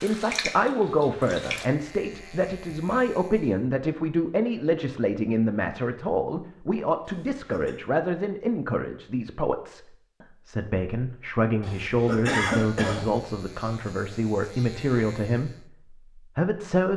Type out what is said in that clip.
In fact, I will go further and state that it is my opinion that if we do any legislating in the matter at all, we ought to discourage rather than encourage these poets," said Bacon, shrugging his shoulders as though the results of the controversy were immaterial to him. "Have it so,